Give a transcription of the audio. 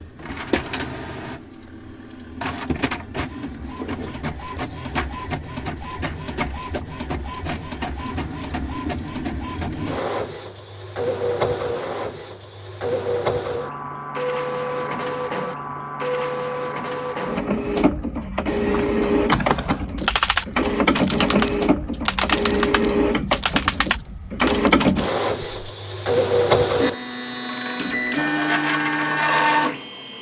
(no speech)